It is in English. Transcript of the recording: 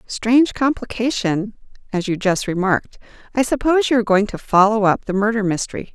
Strange complication, as you just remarked. I suppose you're going to follow up the murder mystery.